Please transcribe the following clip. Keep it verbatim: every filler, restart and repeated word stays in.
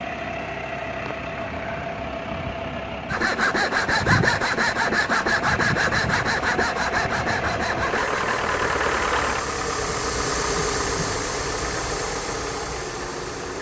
(no speech)